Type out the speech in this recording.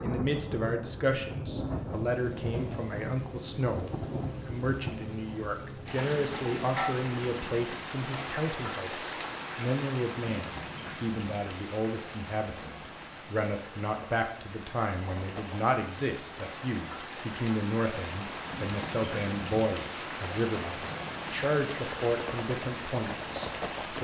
In the midst of our discussions, a letter came from my Uncle Snow, a merchant in New York, generously offering me a place in his counting house. Memory of man, even that of the oldest inhabitant, runneth not back to the time when there did not exist a feud between the North End and the South End boys of Rivermouth, charged the fort from different points,